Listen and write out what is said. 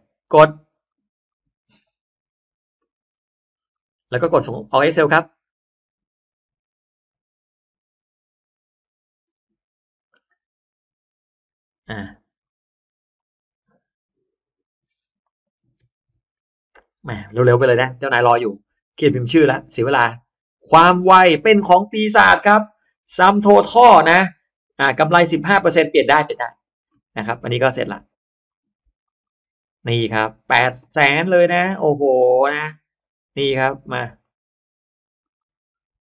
กดแล้วก็กดส่งออก Excel ครับแหมเร็วๆไปเลยนะเจ้านายรออยู่เขียนพิมพ์ชื่อแล้วเสียเวลาความไวเป็นของปีศาจครับซัมโททอลนะกำไร 15% เปลี่ยนได้นะครับอันนี้ก็เสร็จละนี่ครับ 800,000 เลยนะโอ้โหนะนี่ครับมา